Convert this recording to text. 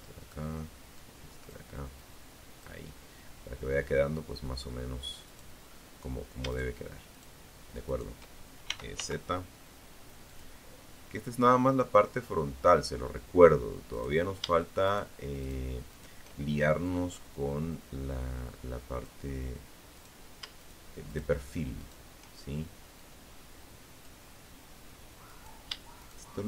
ahí, para que vaya quedando pues más o menos como debe quedar, de acuerdo. Z, que esta es nada más la parte frontal, se lo recuerdo, todavía nos falta liarnos con la parte de perfil, ¿sí?